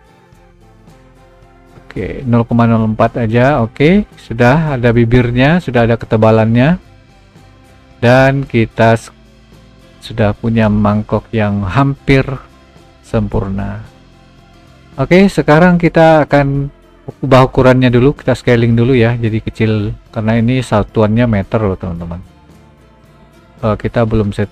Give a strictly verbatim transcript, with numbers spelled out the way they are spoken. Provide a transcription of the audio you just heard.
Oke, nol koma nol empat aja. Oke, sudah ada bibirnya, sudah ada ketebalannya. Dan kita sudah punya mangkok yang hampir sempurna. Oke, sekarang kita akan ubah ukurannya dulu, kita scaling dulu ya, jadi kecil karena ini satuannya meter loh teman-teman. Uh, kita belum set